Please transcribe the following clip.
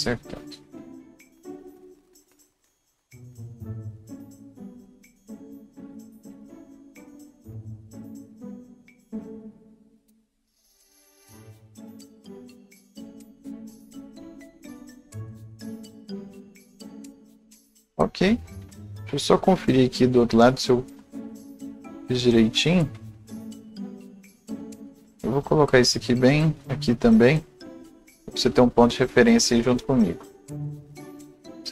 Certo. Ok. Deixa eu só conferir aqui do outro lado se eu fiz direitinho. Eu vou colocar esse aqui bem aqui também, pra você ter um ponto de referência aí junto comigo.